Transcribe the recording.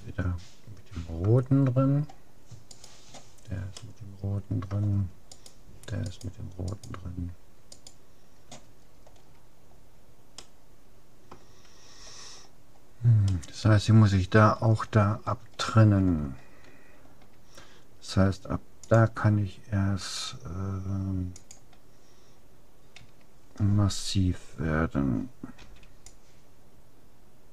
Wieder mit dem roten drin. Der ist mit dem roten drin. Der ist mit dem roten drin. Das heißt, hier muss ich da auch da abtrennen. Das heißt, ab da kann ich erst massiv werden.